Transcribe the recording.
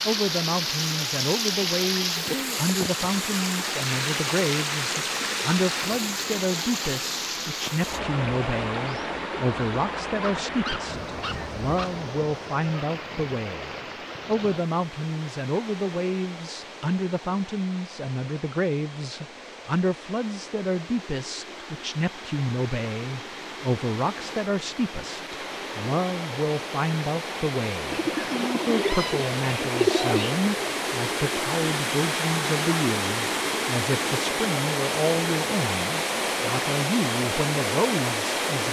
over the mountains and over the waves, under the fountains and over the graves, under floods that are deepest, which Neptune obeys, over rocks that are steepest, love will find out the way. Over the mountains and over the waves, under the fountains and under the graves, under floods that are deepest, which Neptune obey, over rocks that are steepest, love will find out the way. Her purple mantles sown, like the proud virgins of the year, as if the spring were all your own. What are you when the rose is